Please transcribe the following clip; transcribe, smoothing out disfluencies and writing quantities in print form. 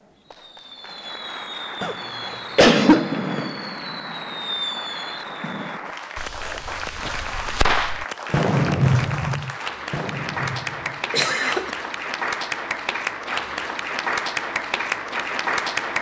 (no speech)